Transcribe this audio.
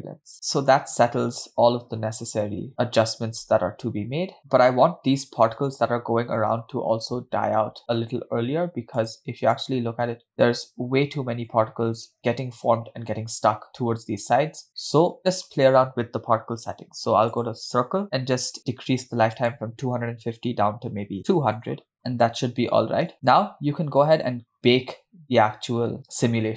So that settles all of the necessary adjustments that are to be made. But I want these particles that are going around to also die out a little earlier, because if you actually look at it, there's way too many particles getting formed and getting stuck towards these sides. So just play around with the particle settings. So I'll go to circle and just decrease the lifetime from 250 down to maybe 200. And that should be all right. Now you can go ahead and bake the actual simulation.